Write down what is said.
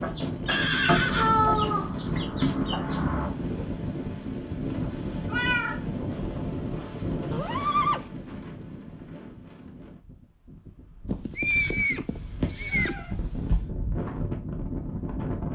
(no speech)